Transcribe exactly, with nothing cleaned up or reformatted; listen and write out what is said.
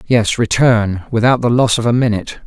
Yes, return, without the loss of a minute.